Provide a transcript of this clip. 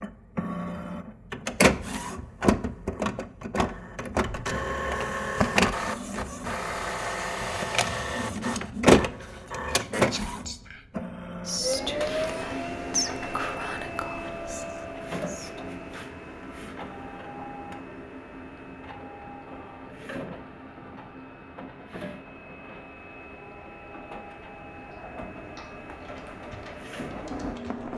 (no speech)